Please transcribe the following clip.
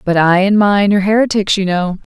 But I and mine are heretics, you know.